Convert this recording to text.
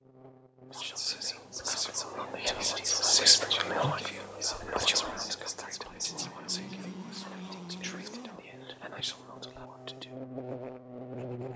And I shall not allow him to do.